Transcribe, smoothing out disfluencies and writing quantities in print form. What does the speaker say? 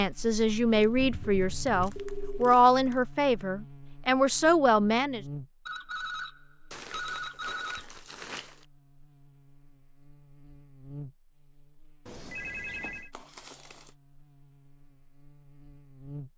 Finances, as you may read for yourself, were all in her favor and were so well managed.